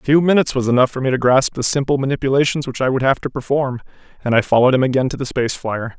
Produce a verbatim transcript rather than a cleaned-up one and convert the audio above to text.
Few minutes was enough for me to grasp the simple manipulations which I would have to perform, and I followed him again to the space flyer.